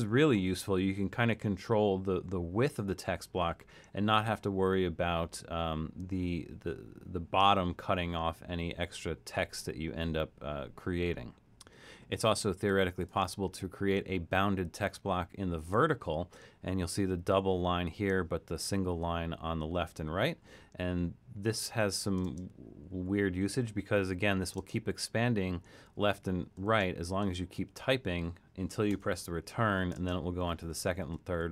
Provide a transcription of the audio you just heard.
is really useful. You can kind of control the width of the text block and not have to worry about the bottom cutting off any extra text that you end up creating. It's also theoretically possible to create a bounded text block in the vertical, and you'll see the double line here, but the single line on the left and right. And this has some weird usage because, again, this will keep expanding left and right as long as you keep typing until you press the return, and then it will go on to the second, third,